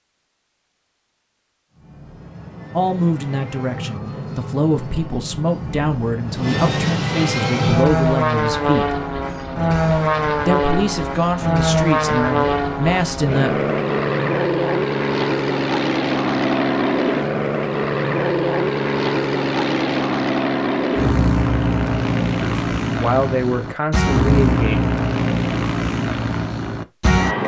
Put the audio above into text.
All moved in that direction. The flow of people smoked downward until the upturned faces were below the level of his feet. Their police have gone from the streets and are massed in the... While they were constantly engaged.